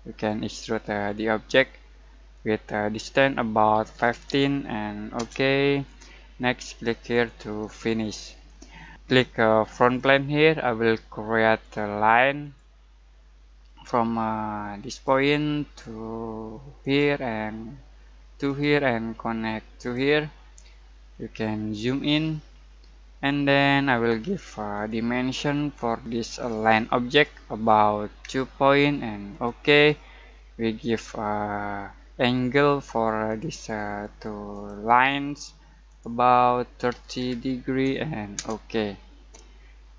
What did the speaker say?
we can extrude the object with distance about 15 and OK. Next, click here to finish. Click front plane here. I will create a line from this point to here and to here and connect to here. You can zoom in, and then I will give dimension for this line object about 2 point and OK. We give angle for these two lines about 30 degree and OK.